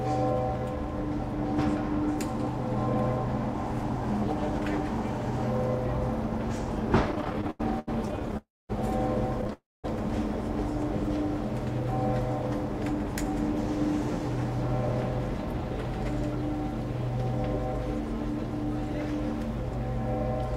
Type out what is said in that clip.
(no speech)